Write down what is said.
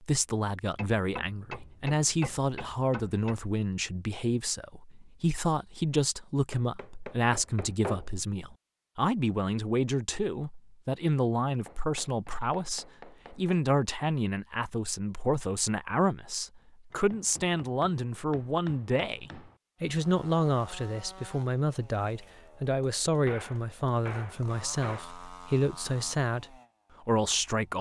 This the lad got very angry, and as he thought it hard that the North Wind should behave so, he thought he'd just look him up and ask him to give up his meal. I'd be willing to wager, too, that in the line of personal prowess, even D'Artagnan and Athos and Porthos and Aramis couldn't stand London for one day. It was not long after this before my mother died, and I was sorrier for my father than for myself. He looked so sad. Or I'll strike